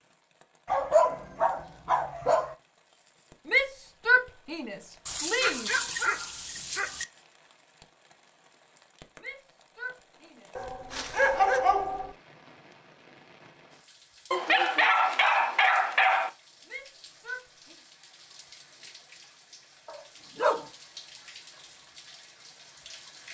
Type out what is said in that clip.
Mr. Penis, please. Mr. Penis.